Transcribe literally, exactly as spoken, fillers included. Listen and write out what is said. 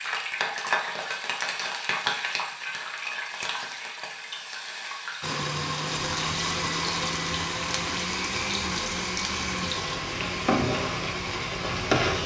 (no speech)